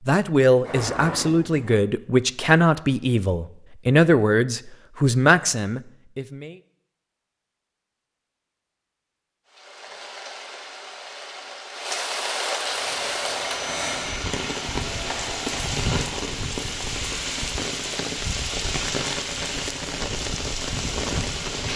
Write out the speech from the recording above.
That will is absolutely good, which cannot be evil. In other words, whose maxim, if made...